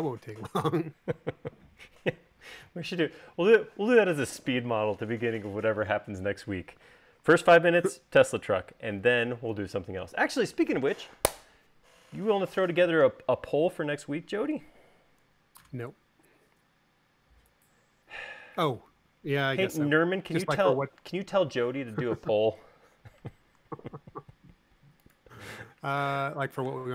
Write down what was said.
won't take long. Yeah, we should do. We'll do that as a speed model at the beginning of whatever happens next week. First 5 minutes, Tesla truck, and then we'll do something else. Actually, speaking of which, you willing to throw together a poll for next week, Jody? Nope. Oh, yeah, I guess so. Nerman, can you tell Jody to do a poll? Like for what we